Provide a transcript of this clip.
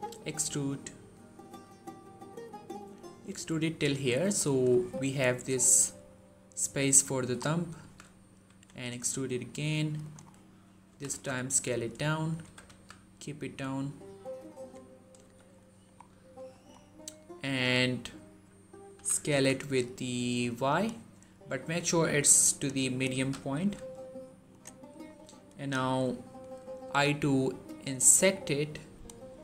extrude it till here. So we have this space for the thumb, and extrude it again. This time scale it down, keep it down, and scale it with the Y, but make sure it's to the medium point. And now I2 insect it